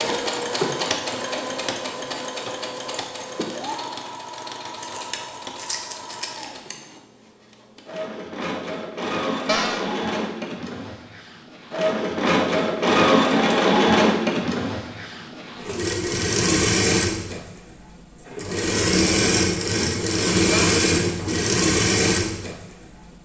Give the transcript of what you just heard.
(no speech)